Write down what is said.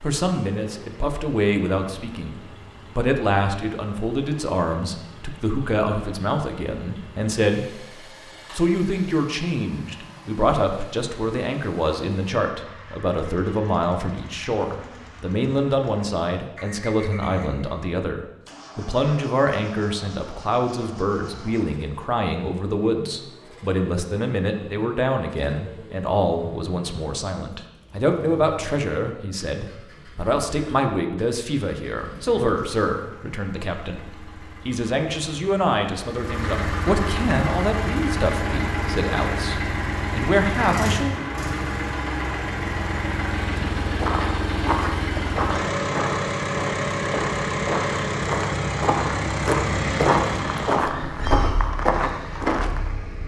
For some minutes it puffed away without speaking, but at last it unfolded its arms, took the hookah out of its mouth again, and said, "So you think you're changed?" We brought up just where the anchor was in the chart, about 1/3 of a mile from each shore, the mainland on one side and Skeleton Island on the other. The plunge of our anchor sent up clouds of birds wheeling and crying over the woods, but in less than a minute they were down again, and all was once more silent. "I don't know about treasure," he said, "but I'll stake my wig there's fever here." "Silver, sir," returned the captain. "He's as anxious as you and I to smother things up." "What can all that green stuff be?" said Alice. "And where have I should?"